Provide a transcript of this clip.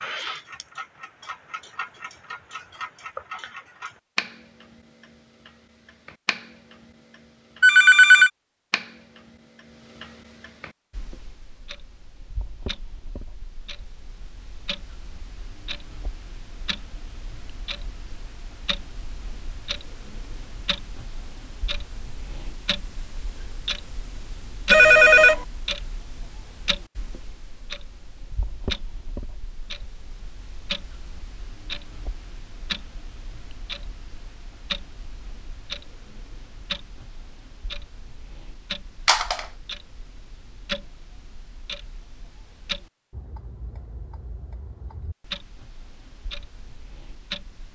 (no speech)